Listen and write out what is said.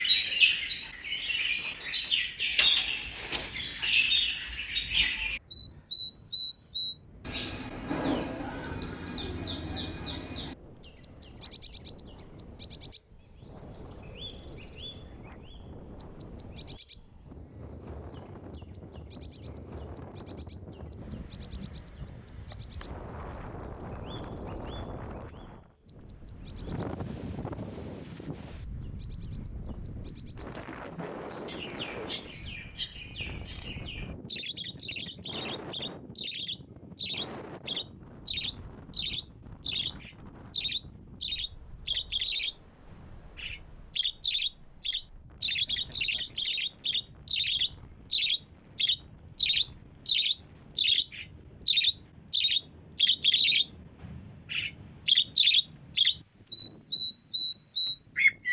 (no speech)